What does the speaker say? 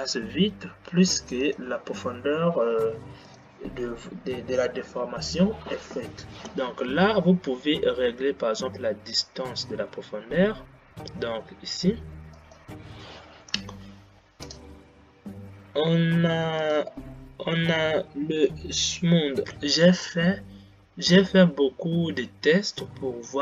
vite plus que la profondeur de la déformation est faite. Donc là, vous pouvez régler par exemple la distance de la profondeur. Donc ici, on a le smooth. J'ai fait beaucoup de tests pour voir